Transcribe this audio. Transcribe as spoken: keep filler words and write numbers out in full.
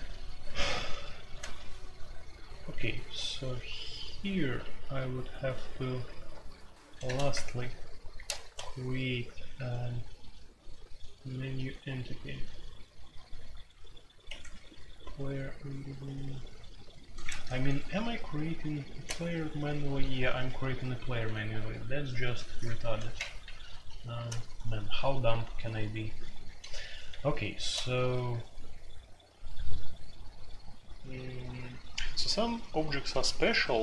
Okay, so here I would have to lastly create a menu entity player. I mean, am I creating a player manually? Yeah, I'm creating a player manually. That's just retarded. Uh, man, how dumb can I be? Okay, so mm, so some objects are special.